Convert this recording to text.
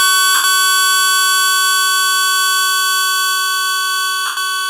(no speech)